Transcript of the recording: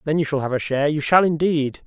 then you shall have a share, you shall indeed.